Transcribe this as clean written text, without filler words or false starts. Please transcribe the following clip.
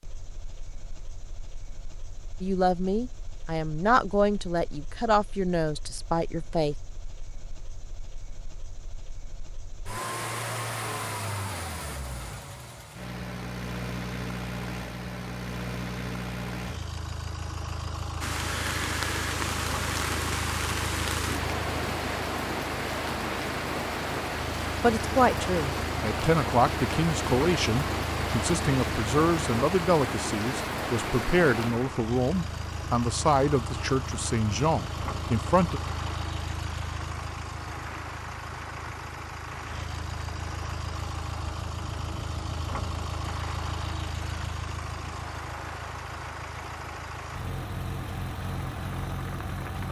You love me? I am not going to let you cut off your nose to spite your faith. But it's quite true. At 10 o'clock, the king's collation, consisting of preserves and other delicacies, was prepared in the little room on the side of the Church of Saint Jean, in front of